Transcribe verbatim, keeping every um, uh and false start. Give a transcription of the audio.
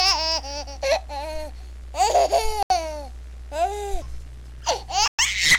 (no speech)